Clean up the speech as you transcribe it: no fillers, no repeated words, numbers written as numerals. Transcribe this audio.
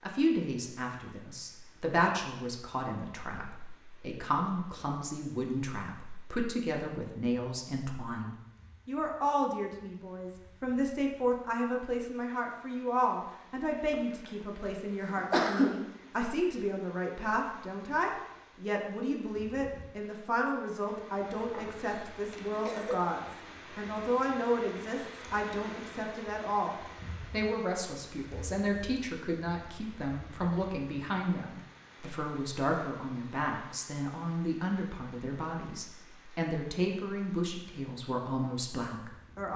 A few days after this, the Bachelor was caught in a trap, a common clumsy wooden trap, put together with nails and twine. "You are all dear to me, boys. From this day forth I have a place in my heart for you all, and I beg you to keep a place in your hearts for me. I seem to be on the right path, don't I? Yet, would you believe it, in the final result I don't accept this world of God's, and although I know it exists, I don't accept it at all." They were restless pupils, and their teacher could not keep them from looking behind them. The fur was darker on their backs than on the under part of their bodies, and their tapering bushy tails were almost black.